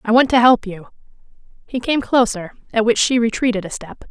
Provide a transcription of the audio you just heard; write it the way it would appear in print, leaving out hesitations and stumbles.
I want to help you." He came closer, at which she retreated a step.